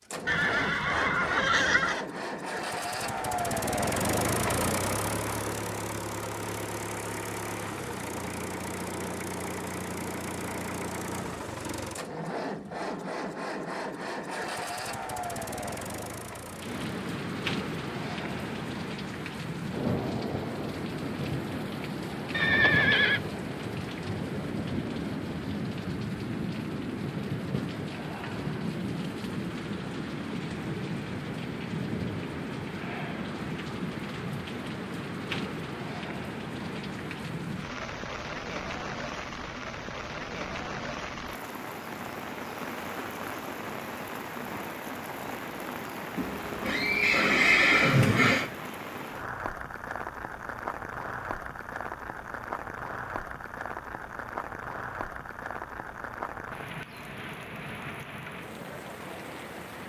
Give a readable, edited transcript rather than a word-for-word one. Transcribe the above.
(no speech)